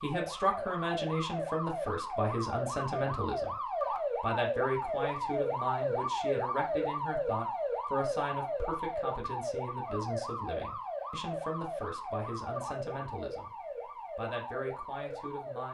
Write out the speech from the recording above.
He had struck her imagination from the first by his unsentimentalism, by that very quietude of mind which she had erected in her thought for a sign of perfect competency in the business of living. From the first by his unsentimentalism, by that very quietude of mind